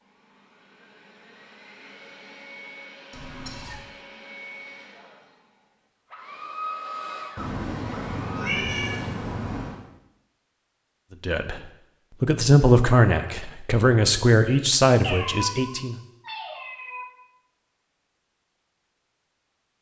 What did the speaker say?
The dead. Look at the Temple of Karnak, covering a square each side of which is 18...